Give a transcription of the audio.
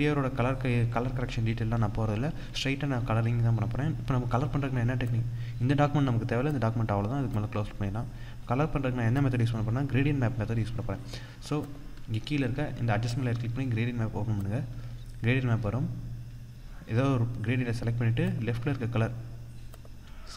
லேயரோட colour correction டீட்டெயிலாம் நான் போகிறதில்ல, ஸ்ட்ரைட்டாக நான் கலரிங் தான் பண்ண போகிறேன். இப்போ நம்ம கலர் பண்ணுறதுக்கு என்ன டெக்னிக், இந்த டாக்குமெண்ட் நமக்கு தேவையில்லை, இந்த டாக்குமெண்ட் அவ்வளோதான், இதுக்கு மேலே க்ளோஸ் பண்ணிடலாம். கலர் பண்ணுறதுக்கு நான் என்ன மெத்தட் யூஸ் பண்ண போகிறேன், கிரேடியன்ட் மேப் மெத்தட் யூஸ் பண்ண போகிறேன். ஸோ இங்கே கீழே இருக்க இந்த அட்ஜஸ்ட்மெண்ட் லேயர் கிளிக் பண்ணி கிரேடியன்ட் மேப் ஓப்பன் பண்ணுங்கள். கிரேடியன்ட் மேப் வரும். ஏதோ ஒரு கிரேடியன்ட்டை செலக்ட் பண்ணிவிட்டு லெஃப்ட்டில் இருக்க கலர்